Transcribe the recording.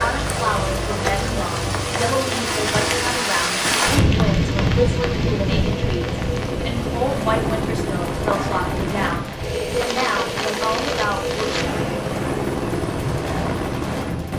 flour for red and long, double leaves or butternut around, green winds will whistling through the naked trees, and cold white winter snow fell softly down. And now it was all about